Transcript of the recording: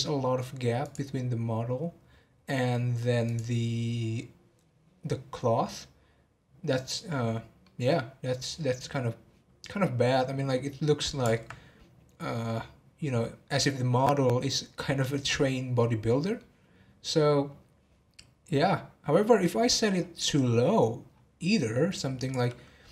a lot of gap between the model and then the cloth. That's yeah, that's kind of bad. I mean, like, it looks like you know, as if the model is kind of a trained bodybuilder. So yeah, however, if I set it too low, either something like